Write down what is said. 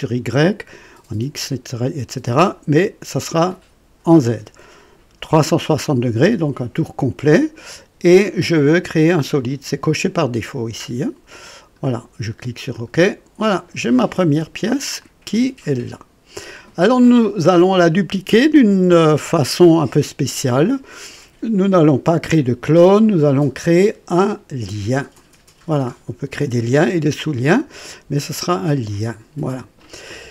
sur Y, en X, etc. Mais ça sera en Z. 360 degrés, donc un tour complet. Et je veux créer un solide. C'est coché par défaut ici. Hein. Voilà, je clique sur OK. Voilà, j'ai ma première pièce qui est là. Alors nous allons la dupliquer d'une façon un peu spéciale. Nous n'allons pas créer de clone, nous allons créer un lien. Voilà, on peut créer des liens et des sous-liens, mais ce sera un lien. Voilà.